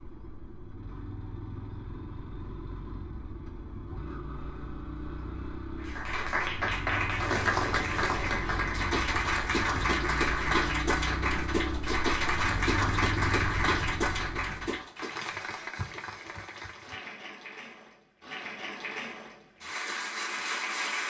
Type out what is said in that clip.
(no speech)